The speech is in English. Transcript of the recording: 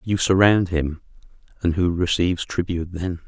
you surround him, and who receives tribute then?